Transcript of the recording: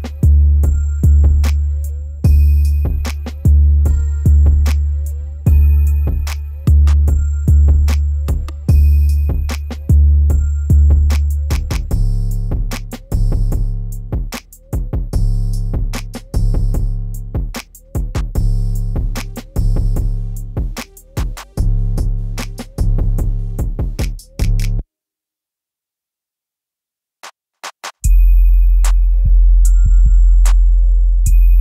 (no speech)